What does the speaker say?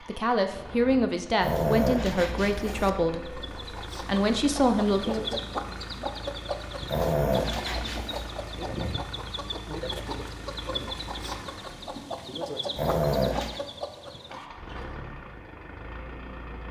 The Caliph, hearing of his death, went into her greatly troubled, and when she saw him looking